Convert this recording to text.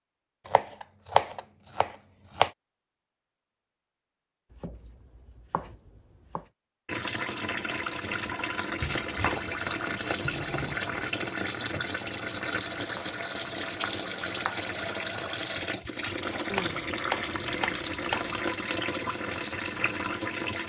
(no speech)